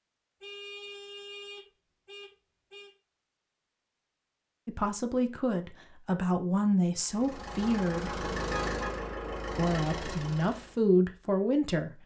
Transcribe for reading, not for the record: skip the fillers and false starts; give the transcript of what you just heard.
They possibly could, about one they so feared. Or enough food for winter,